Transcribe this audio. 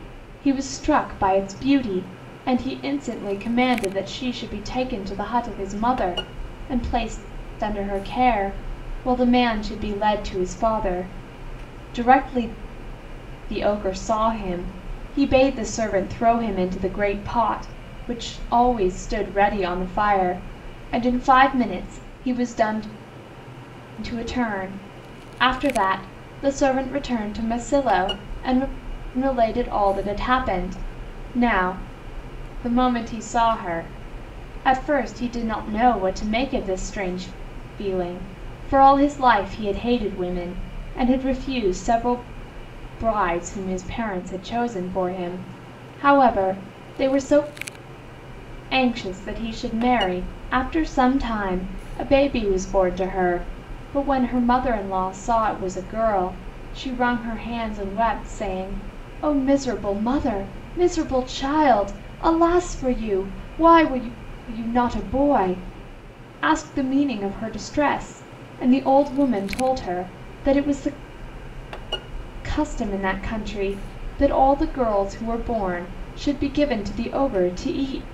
He was struck by its beauty, and he instantly commanded that she should be taken to the hut of his mother, and placed under her care, while the man should be led to his father. Directly the Ogre saw him, he bade the servant throw him into the great pot, which always stood ready on the fire, and in 5 minutes he was done to a turn. After that the servant returned to Massillo and related all that had happened. Now, the moment he saw her, at first he did not know what to make of this strange feeling, for all his life he had hated women, and had refused several brides whom his parents had chosen for him. However, they were so anxious that he should marry. After some time, a baby was born to her, but when her mother-in-law saw it was a girl, she wrung her hands and wept, saying, "O miserable mother, miserable child! Alas for you! Why were you not a boy?" Asked the meaning of her distress, and the old woman told her that it was the custom in that country that all the girls who were born should be given to the Ogre to eat.